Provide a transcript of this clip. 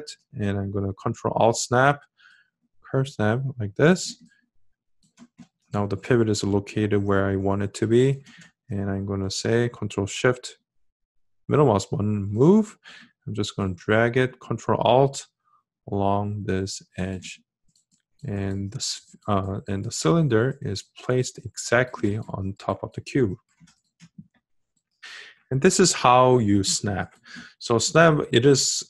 and I'm going to Control-Alt-Snap, curve snap like this. Now the pivot is located where I want it to be, and I'm going to say Control-Shift, middle mouse button, move. I'm just going to drag it, Control-Alt, along this edge. And the cylinder is placed exactly on top of the cube. And this is how you snap. So snap, it is